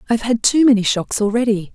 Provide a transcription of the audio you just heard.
I've had too many shocks already.